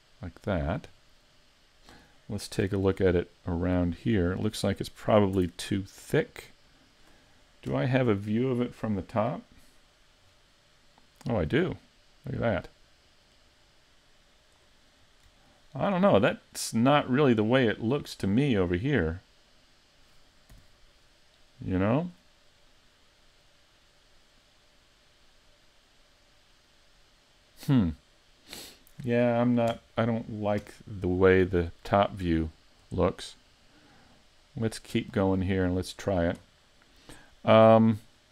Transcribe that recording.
like that. Let's take a look at it around here. It looks like it's probably too thick. Do I have a view of it from the top? Oh, I do. Look at that. I don't know. That's not really the way it looks to me over here. You know? Yeah, I don't like the way the top view looks. Let's keep going here and let's try it.